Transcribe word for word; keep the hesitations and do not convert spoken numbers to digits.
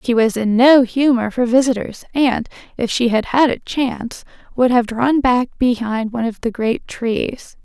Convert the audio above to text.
He was in no humor for visitors, and, if she had had a chance, would have drawn back behind one of the great trees.